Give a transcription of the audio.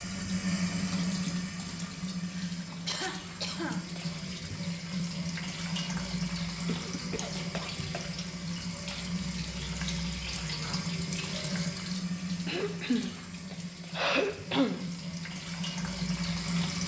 (no speech)